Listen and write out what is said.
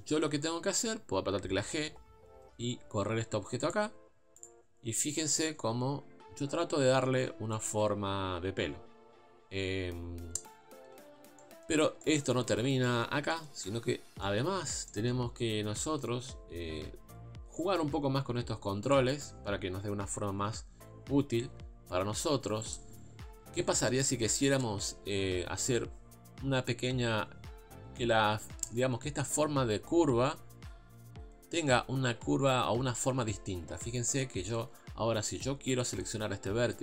Yo lo que tengo que hacer, puedo apretar tecla G y correr este objeto acá. Y fíjense cómo yo trato de darle una forma de pelo. Pero esto no termina acá, sino que además tenemos que nosotros jugar un poco más con estos controles para que nos dé una forma más útil para nosotros. ¿Qué pasaría si quisiéramos hacer una pequeña... digamos que esta forma de curva tenga una curva o una forma distinta? Fíjense que yo ahora, si yo quiero seleccionar este vértice